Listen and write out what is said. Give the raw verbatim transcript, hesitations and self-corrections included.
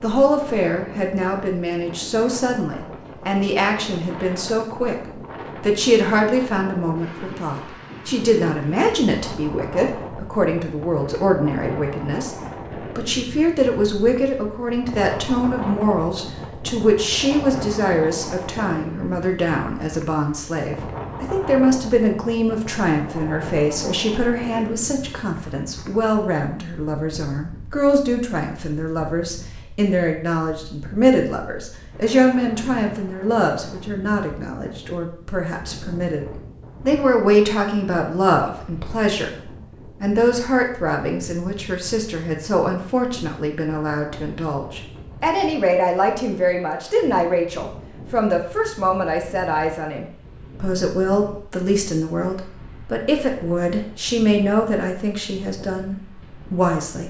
The whole affair had now been managed so suddenly, and the action had been so quick, that she had hardly found a moment for thought. She did not imagine it to be wicked, according to the world's ordinary wickedness, but she feared that it was wicked according to that tone of morals to which she was desirous of tying her mother down as a bond slave. I think there must have been a gleam of triumph in her face as she put her hand with such confidence well round her lover's arm. Girls do triumph in their lovers, in their acknowledged and permitted lovers, as young men triumph in their loves which are not acknowledged or perhaps permitted. They were away talking about love and pleasure, and those heart-throbbings in which her sister had so unfortunately been allowed to indulge. At any rate, I liked him very much, didn't I, Rachel? From the first moment I set eyes on him. Suppose it will, the least in the world. But if it would, she may know that I think she has done wisely.